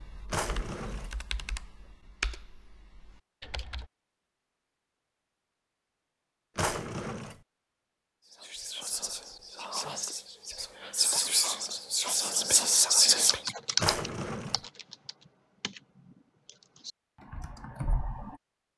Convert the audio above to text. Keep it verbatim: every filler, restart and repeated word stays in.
(no speech)